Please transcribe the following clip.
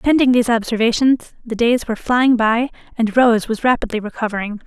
Pending these observations, the days were flying by, and Rose was rapidly recovering.